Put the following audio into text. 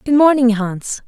Good morning, Hans.